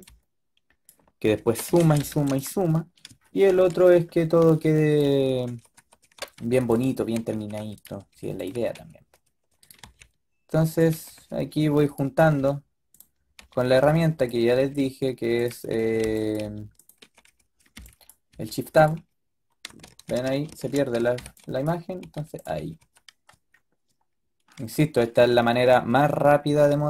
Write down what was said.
que después suma y suma y suma. Y el otro es que todo quede bien bonito, bien terminadito, si es la idea también. Entonces aquí voy juntando con la herramienta que ya les dije, que es el Shift Tab. Ven ahí, se pierde la imagen, entonces ahí. Insisto, esta es la manera más rápida de